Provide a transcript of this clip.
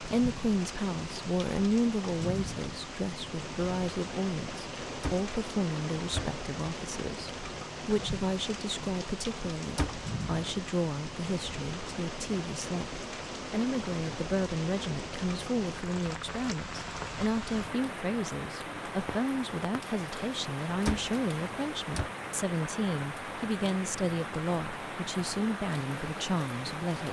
In the Queen's palace were innumerable waiters dressed with a variety of ornaments, all performing their respective offices, which if I should describe particularly, I should draw out the history to a tedious length. An emigre of the Bourbon regiment comes forward for the new experiment, and after a few phrases, affirms without hesitation that I am surely a Frenchman. At 17, he began the study of the law, which he soon abandoned for the charms of letters.